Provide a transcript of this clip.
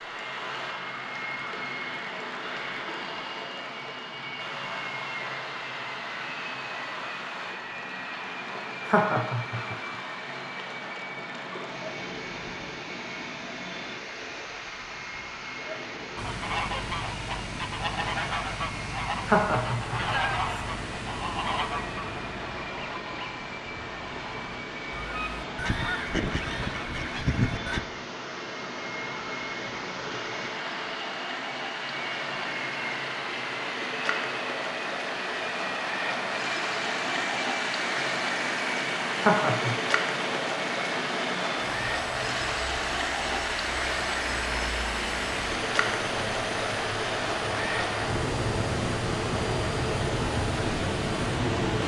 (no speech)